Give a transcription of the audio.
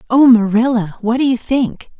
Oh, Marilla, what do you think?